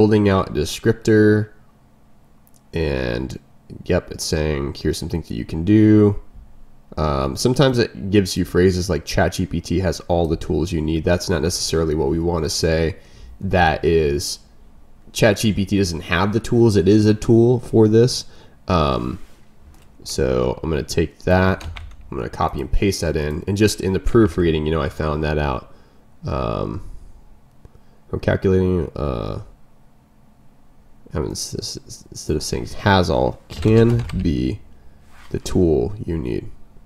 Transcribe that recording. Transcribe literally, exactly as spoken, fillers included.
holding out a descriptor, and yep, it's saying here's some things that you can do. Um, sometimes it gives you phrases like ChatGPT has all the tools you need. That's not necessarily what we want to say. That is, ChatGPT doesn't have the tools. It is a tool for this. Um, so I'm going to take that. I'm going to copy and paste that in. And just in the proofreading, you know, I found that out. Um, I'm calculating, uh, I mean, instead of saying has all, can be the tool you need.